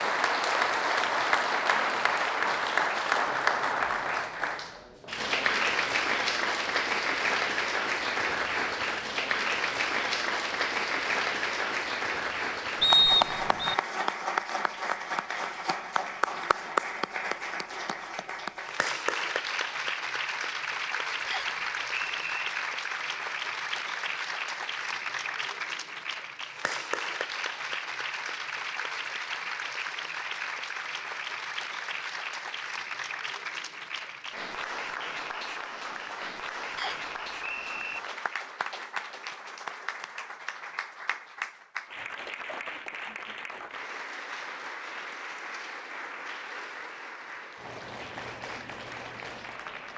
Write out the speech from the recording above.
(no speech)